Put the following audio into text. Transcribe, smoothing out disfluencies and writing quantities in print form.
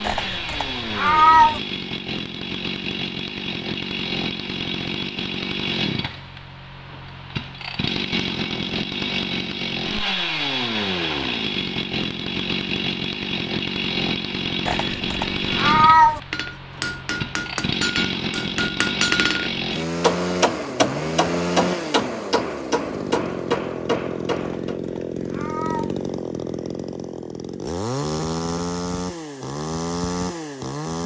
(no speech)